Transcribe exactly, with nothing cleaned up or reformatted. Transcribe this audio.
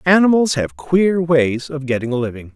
Animals have queer ways of getting a living.